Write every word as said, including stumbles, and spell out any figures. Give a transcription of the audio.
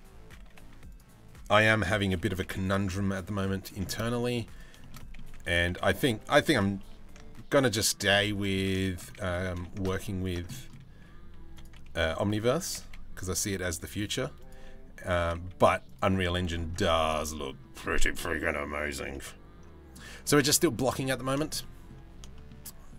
I am having a bit of a conundrum at the moment internally, and I think I think I'm gonna just stay with um, working with uh, Omniverse because I see it as the future. Um, but Unreal Engine does look pretty freaking amazing. So we're just still blocking at the moment.